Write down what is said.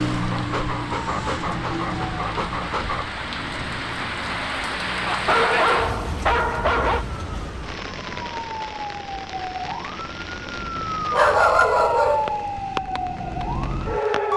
(no speech)